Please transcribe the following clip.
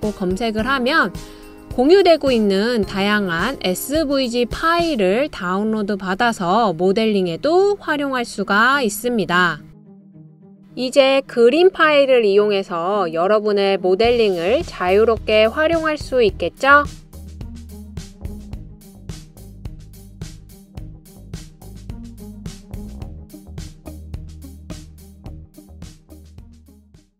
검색을 하면 공유되고 있는 다양한 SVG 파일을 다운로드 받아서 모델링에도 활용할 수가 있습니다. 이제 그림 파일을 이용해서 여러분의 모델링을 자유롭게 활용할 수 있겠죠?